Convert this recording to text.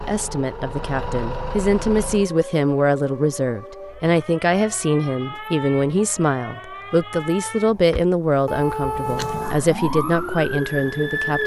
estimate of the captain. His intimacies with him were a little reserved, and I think I have seen him, even when he smiled, look the least little bit in the world uncomfortable, as if he did not quite enter into the captain's